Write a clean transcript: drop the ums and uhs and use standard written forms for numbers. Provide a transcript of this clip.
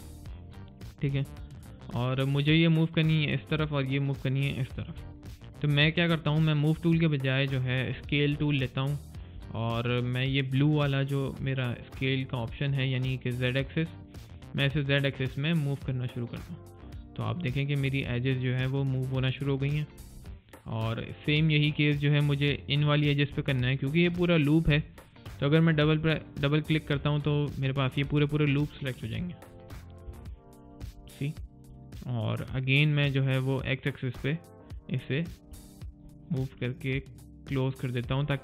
ठीक है, और मुझे ये मूव करनी है इस तरफ और ये मूव करनी है इस तरफ। तो मैं क्या करता हूँ, मैं मूव टूल के बजाय जो है स्केल टूल लेता हूँ और मैं ये ब्लू वाला जो मेरा स्केल का ऑप्शन है यानी कि Z एक्सिस, मैं इसे Z एक्सिस में मूव करना शुरू करता हूँ। तो आप देखें कि मेरी एजेस जो है वो मूव होना शुरू हो गई हैं। और सेम यही केस जो है मुझे इन वाली एजेस पे करना है, क्योंकि ये पूरा लूप है। तो अगर मैं डबल क्लिक करता हूँ तो मेरे पास ये पूरे लूप सेलेक्ट हो जाएंगे, सी। और अगेन मैं जो है वो X एक्सिस पे इसे मूव करके क्लोज कर देता हूँ ताकि